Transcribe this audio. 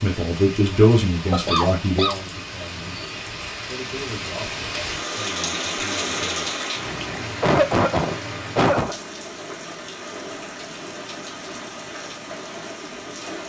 with all the just dozing against the rocky walls of what a bit of exhaustion.